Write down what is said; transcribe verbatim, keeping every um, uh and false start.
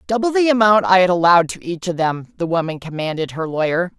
double the amount I had allowed to each of them, the woman commanded her lawyer.